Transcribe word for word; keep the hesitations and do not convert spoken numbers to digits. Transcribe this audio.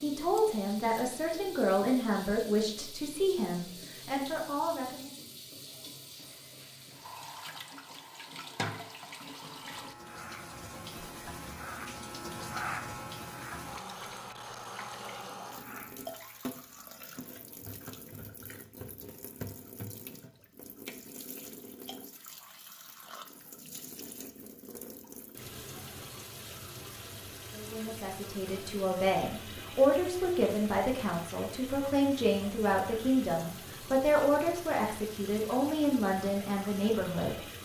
He told him that a certain girl in Hamburg wished to see him, and for all recognition. Necessitated to obey. Orders were given by the council to proclaim Jane throughout the kingdom, but their orders were executed only in London and the neighborhood,